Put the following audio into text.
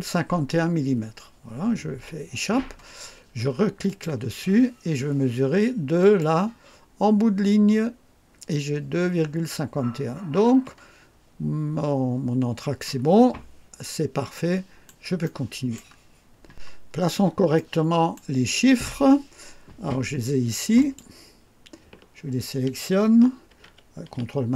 51 mm. Voilà, je fais échappe, je reclique là-dessus et je vais mesurer de là en bout de ligne et j'ai 2,51. Donc, mon entracte c'est bon, c'est parfait, je peux continuer. Plaçons correctement les chiffres. Alors je les ai ici, je les sélectionne, CTRL